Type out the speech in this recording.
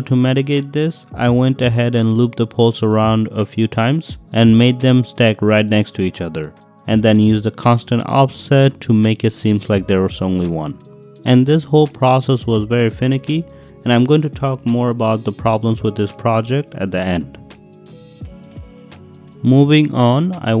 To mitigate this, I went ahead and looped the poles around a few times and made them stack right next to each other, and then used a constant offset to make it seem like there was only one. And this whole process was very finicky, and I'm going to talk more about the problems with this project at the end. Moving on, I